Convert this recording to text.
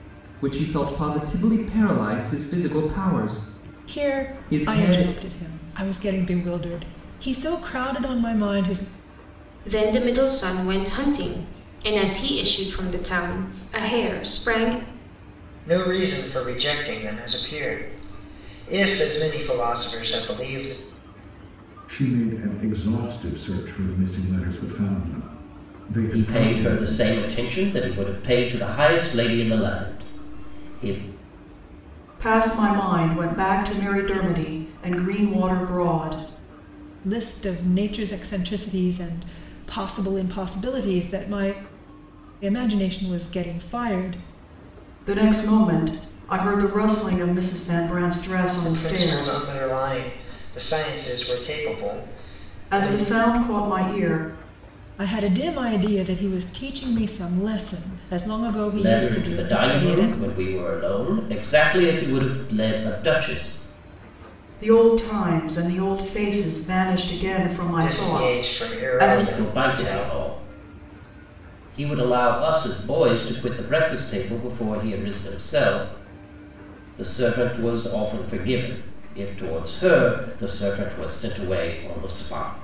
which he felt positively paralyzed his physical powers. Here, I interrupted him. I was getting bewildered. He so crowded on my mind Then the middle son went hunting, and as he issued from the town, a hare sprang. No reason for rejecting them has appeared. If, as many philosophers have believed... She made an exhaustive search for the missing letters but found none. He paid her the same attention that he would have paid to the highest lady in the land. Past my mind went back to Mary Dermody and Greenwater Broad. List of nature's eccentricities and possible impossibilities that my imagination was getting fired. The next moment, I heard the rustling of Mrs. Van Brandt's dress on the stairs. The principles underlying the sciences were capable. As the sound caught my ear, I had a dim idea that he was teaching me some lesson, as long ago he used to do. Led her to the dining room when we were alone, exactly as he would have led a duchess. The old times and the old faces vanished again from my thoughts. From detail. He would allow us as boys to quit the breakfast table before he had risen himself. The servant was often forgiven, if towards her the servant was sent away on the spot.